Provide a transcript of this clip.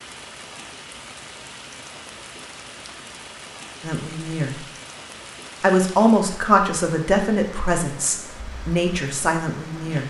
Near. I was almost conscious of a definite presence, nature silently near.